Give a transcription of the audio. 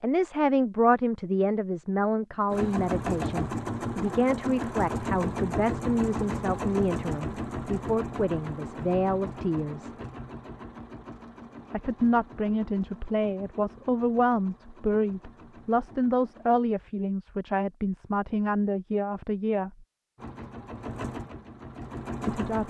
And this having brought him to the end of his melancholy meditation, he began to reflect how he could best amuse himself in the interim before quitting this vale of tears. I could not bring it into play. It was overwhelmed, buried, lost in those earlier feelings which I had been smarting under year after year. It had